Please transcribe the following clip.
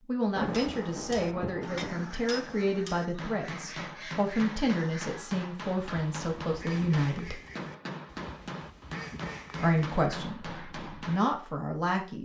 We will not venture to say whether it was from terror created by the threats, or from tenderness at seeing 4 friends so closely united. Or in question, not for our lackeys,